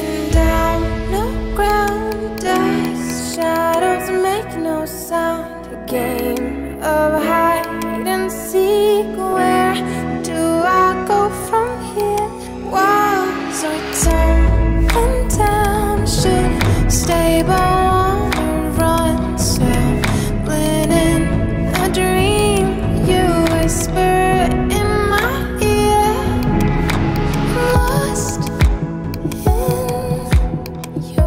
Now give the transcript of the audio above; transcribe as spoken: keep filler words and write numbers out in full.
Down the ground, dust, shadows make no sound. A game of hide and seek. Where do I go from here? Walls are tumbling down. Should stay but wanna run. Stumbling in a dream. You whisper in my ear. Lost in